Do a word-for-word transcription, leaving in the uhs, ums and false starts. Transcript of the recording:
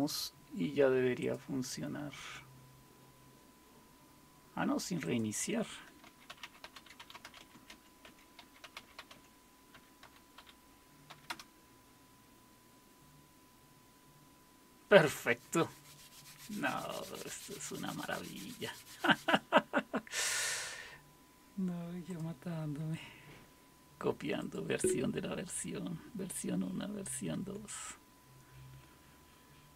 y ya debería funcionar. Ah, no, sin reiniciar. Perfecto. No, esto es una maravilla. No, yo matándome. Copiando versión de la versión. Versión uno, versión dos.